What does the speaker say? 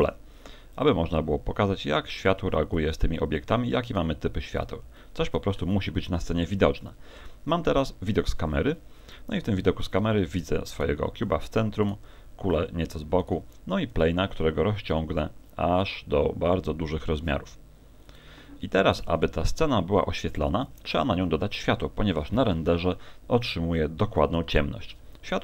tle, aby można było pokazać, jak światło reaguje z tymi obiektami, jakie mamy typy świateł. Coś po prostu musi być na scenie widoczne. Mam teraz widok z kamery, no i w tym widoku z kamery widzę swojego cube'a w centrum, kulę nieco z boku, no i plane'a, którego rozciągnę aż do bardzo dużych rozmiarów. I teraz, aby ta scena była oświetlana, trzeba na nią dodać światło, ponieważ na renderze otrzymuje dokładną ciemność.